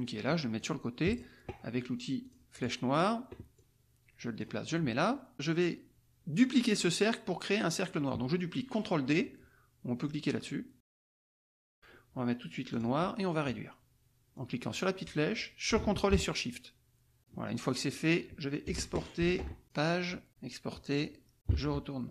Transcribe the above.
qui est là, je vais le mettre sur le côté, avec l'outil flèche noire, je le déplace, je le mets là, je vais dupliquer ce cercle pour créer un cercle noir. Donc je duplique, CTRL D, on peut cliquer là-dessus, on va mettre tout de suite le noir, et on va réduire. En cliquant sur la petite flèche, sur CTRL et sur SHIFT. Voilà, une fois que c'est fait, je vais exporter, page, exporter, je retourne